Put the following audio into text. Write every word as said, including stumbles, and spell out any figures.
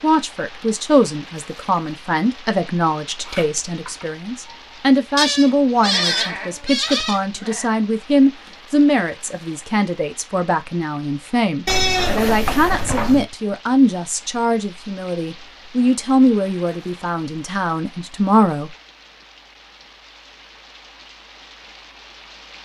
Rochfort was chosen as the common friend of acknowledged taste and experience, and a fashionable wine merchant was pitched upon to decide with him the merits of these candidates for bacchanalian fame. But as I cannot submit to your unjust charge of humility, will you tell me where you are to be found in town, and tomorrow